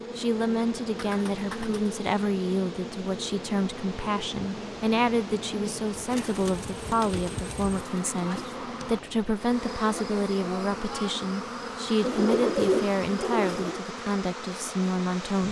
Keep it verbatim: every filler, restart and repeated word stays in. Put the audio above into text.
She lamented again that her prudence had ever yielded to what she termed compassion, and added that she was so sensible of the folly of her former consent, that to prevent the possibility of a repetition, she had committed the affair entirely to the conduct of Signor Montoni.